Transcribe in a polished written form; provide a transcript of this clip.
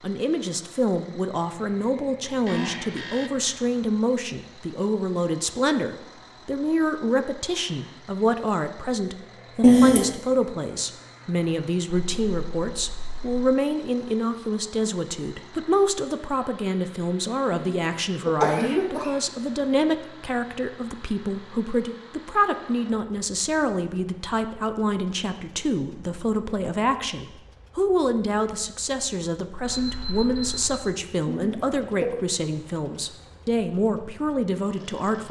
An Imagist film would offer a noble challenge to the overstrained emotion, the overloaded splendor, the mere repetition of what are at present the finest photoplays. Many of these routine reports will remain in innocuous desuetude, but most of the propaganda films are of the action variety because of the dynamic character of the people who produce. The product need not necessarily be the type outlined in Chapter 2, the photoplay of action. Who will endow the successors of the present women's suffrage film and other great crusading films, today more purely devoted to art